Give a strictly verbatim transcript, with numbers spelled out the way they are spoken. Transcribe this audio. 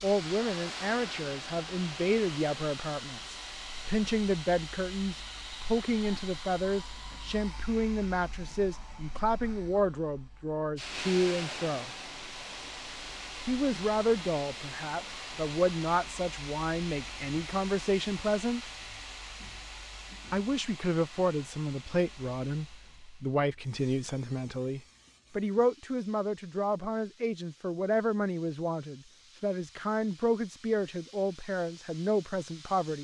old women and amateurs have invaded the upper apartments, pinching the bed curtains, poking into the feathers, shampooing the mattresses, and clapping the wardrobe drawers to and fro. He was rather dull, perhaps, but would not such wine make any conversation pleasant? "I wish we could have afforded some of the plate, Rawdon," the wife continued sentimentally. But he wrote to his mother to draw upon his agents for whatever money was wanted, so that his kind, broken-spirited old parents had no present poverty